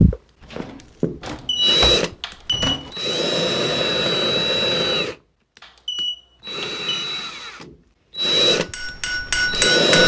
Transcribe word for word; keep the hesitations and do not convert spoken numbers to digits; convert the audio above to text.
(no speech)